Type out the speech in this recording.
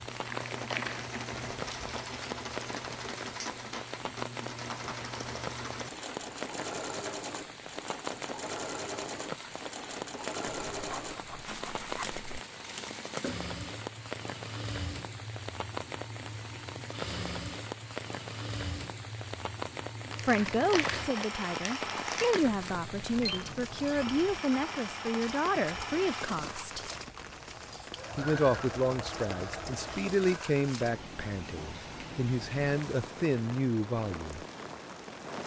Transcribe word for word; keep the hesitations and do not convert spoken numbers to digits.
Friend Goat, said the tiger, here you have the opportunity to procure a beautiful necklace for your daughter, free of cost. He went off with long strides, and speedily came back panting, in his hand a thin new volume.